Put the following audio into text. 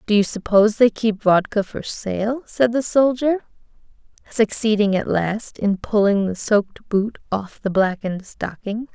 "Do you suppose they keep vodka for sale?" said the soldier, succeeding at last in pulling the soaked boot off the blackened stocking.